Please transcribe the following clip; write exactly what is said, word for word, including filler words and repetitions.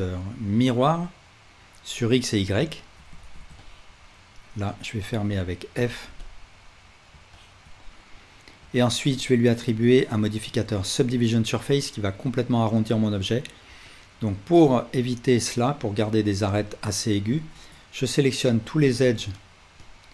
miroir sur X et Y. Là, je vais fermer avec F. Et ensuite, je vais lui attribuer un modificateur Subdivision Surface qui va complètement arrondir mon objet. Donc pour éviter cela, pour garder des arêtes assez aiguës, je sélectionne tous les edges